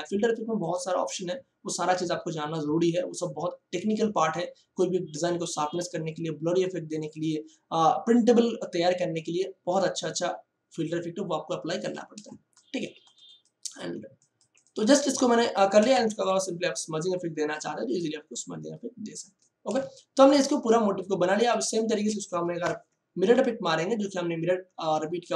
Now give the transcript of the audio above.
Filter effect में बहुत सारा ऑप्शन है, वो सारा चीज़ आपको जानना जरूरी है, वो सब बहुत टेक्निकल पार्ट है। कोई भी डिज़ाइन को शार्पनेस करने के लिए, ब्लरी इफेक्ट देने के लिए, प्रिंटेबल तैयार करने के लिए बहुत अच्छा फिल्टर इफेक्ट वो आपको अप्लाई करना पड़ता है, ठीक है। एंड तो जस्ट इसको मैंने कर लिया। इसके अलावा सिंपली आप स्मजिंग इफेक्ट देना चाह रहे हैं तो इजीली आपको स्मजिंग इफेक्ट दे सकते हैं। ओके, तो हमने इसको पूरा मोटिव को बना लिया। अब सेम तरीके से उसको हम अगर मिरर इफेक्ट मारेंगे, जो कि हमने मिरर रिपीट किया